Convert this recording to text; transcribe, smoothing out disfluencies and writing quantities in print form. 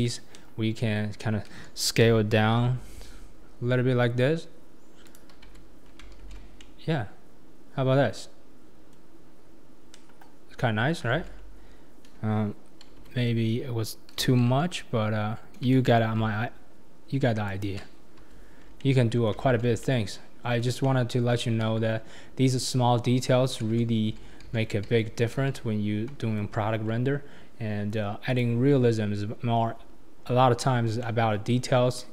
we can kind of scale it down a little bit like this. Yeah, how about this? It's kind of nice, right? Maybe it was too much, but you got the idea. You can do quite a bit of things. I just wanted to let you know that these small details really make a big difference when you're doing product render, and adding realism is a lot of times about details.